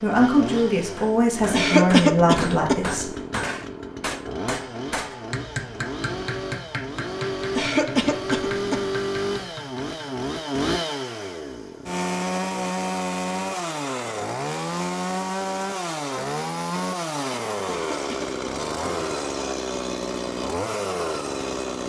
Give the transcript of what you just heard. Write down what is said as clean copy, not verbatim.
Your Uncle Julius always has a variety of laughter like this.